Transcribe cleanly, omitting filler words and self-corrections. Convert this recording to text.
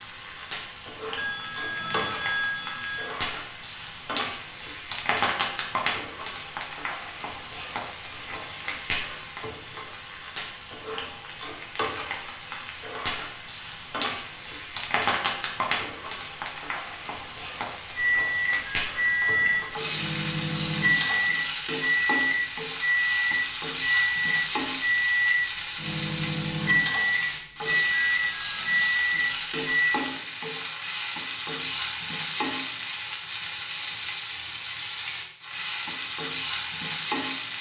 (no speech)